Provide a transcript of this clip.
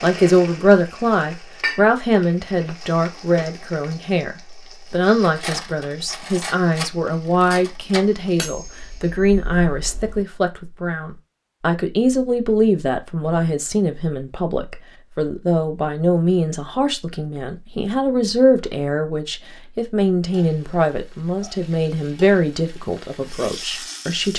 Like his older brother Clive, Ralph Hammond had dark red curling hair. But unlike his brothers, his eyes were a wide, candid hazel, the green iris thickly flecked with brown. I could easily believe that from what I had seen of him in public, for though by no means a harsh-looking man, he had a reserved air which, if maintained in private, must have made him very difficult of approach. She